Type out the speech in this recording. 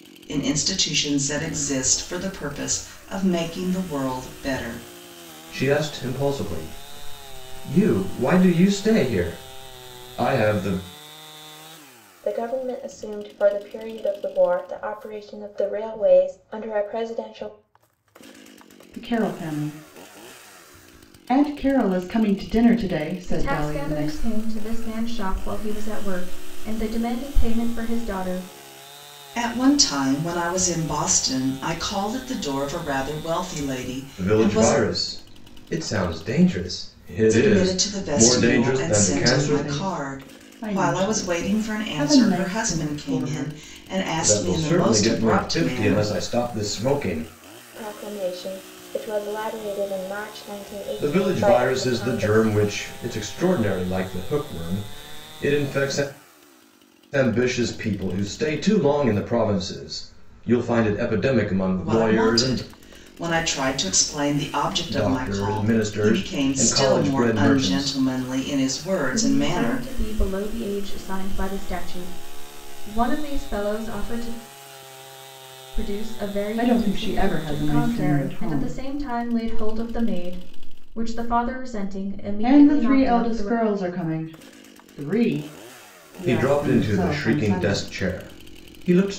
in institutions that exist for the purpose of making the world better. She asked impulsively, why do you stay here? I have the government assumed for the period of the war the operation of the railways under a presidential... The Carroll family. Aunt Carroll is coming to dinner today, said Dolly the next day. Tax gatherers came to this man's shop while he was at work, and they demanded payment for his daughter. At one time, when I was in Boston, I called at the door of a rather wealthy lady. The village virus. It sounds dangerous. It admitted to the vestibule and sent in my card. While I was waiting for an answer, her husband came in and asked me in the most abrupt manner. Unless I stop this smoking. Proclamation, which was elaborated in March 1980. The village virus is the germ which, it's extraordinarily like the hookworm. It infects ambitious people who stay too long in the provinces. You'll find it epidemic among lawyers and... When I tried to explain the object of my call, he became still more ungentlemanly in his words and manner. To be below the age assigned by the statute. One of these fellows offered to produce a very... I don't think she ever has a nice dinner at home. And at the same time laid hold of the maid, which the father, resenting, immediately... And the 3 eldest girls are coming. 3? He dropped into the shrieking desk chair. He looked